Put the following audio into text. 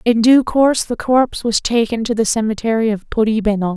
In due course, the corpse was taken to the cemetery of Poribeno.